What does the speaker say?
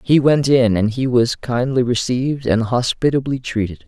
He went in, and he was kindly received and hospitably treated.